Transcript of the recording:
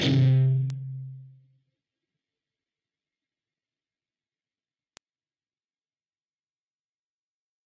(no speech)